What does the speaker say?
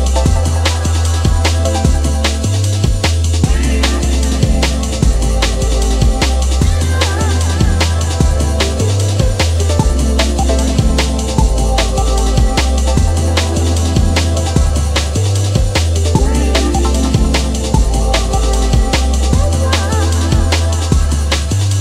(no speech)